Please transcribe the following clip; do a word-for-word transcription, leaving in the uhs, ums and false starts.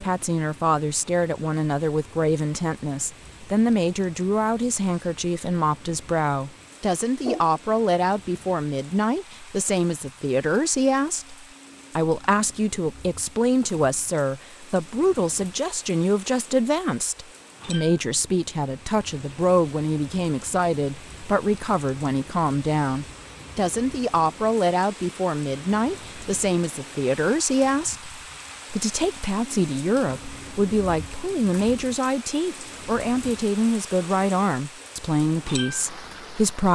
Patsy and her father stared at one another with grave intentness. Then the Major drew out his handkerchief and mopped his brow. "Doesn't the opera let out before midnight, the same as the theaters?" he asked. "I will ask you to explain to us, sir, the brutal suggestion you have just advanced." The Major's speech had a touch of the brogue when he became excited, but recovered when he calmed down. "Doesn't the opera let out before midnight, the same as the theaters?" he asked. But to take Patsy to Europe would be like pulling the Major's eye teeth or amputating his good right arm. He was playing the piece. His pride